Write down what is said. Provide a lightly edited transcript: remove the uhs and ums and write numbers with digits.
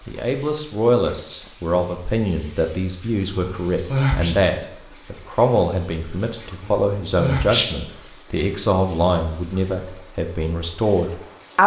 The ablest royalists were of opinion that these views were correct, and that, if Cromwell had been permitted to follow his own judgment, the exiled line would never have been restored.